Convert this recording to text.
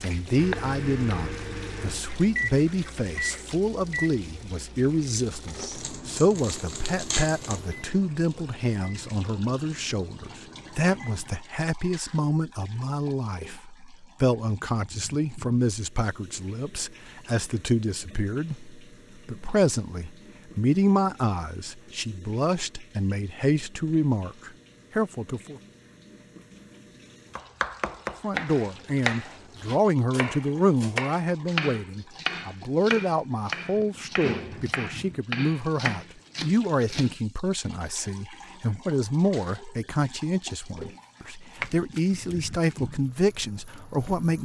Indeed, I did not. The sweet baby face, full of glee, was irresistible. So was the pat-pat of the 2 dimpled hands on her mother's shoulders. That was the happiest moment of my life, fell unconsciously from Mrs. Packard's lips as the 2 disappeared. But presently, meeting my eyes, she blushed and made haste to remark, "Careful to front door," and, drawing her into the room where I had been waiting, I blurted out my whole story before she could remove her hat. "You are a thinking person, I see, and what is more, a conscientious one. Their easily stifled convictions are what make